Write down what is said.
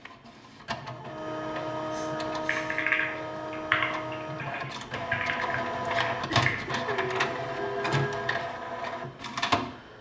(no speech)